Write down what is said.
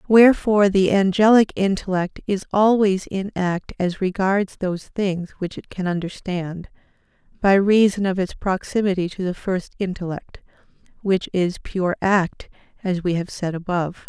Wherefore the angelic intellect is always in act as regards those things which it can understand, by reason of its proximity to the first intellect, which is pure act, as we have said above.